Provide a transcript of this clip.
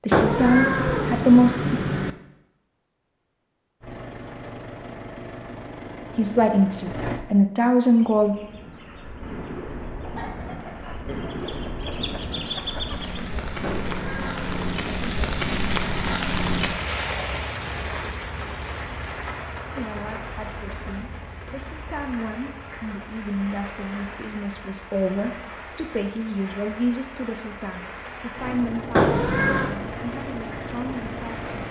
The shutdown had the most. His wedding suit and 1,000 gold. Nawaz had foreseen the Sultan went in the evening after his business was over to pay his usual visit to the Sultan. He find them fast and having a strong refractory